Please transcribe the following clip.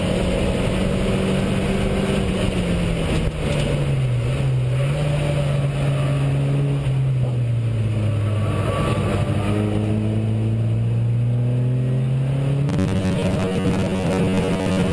(no speech)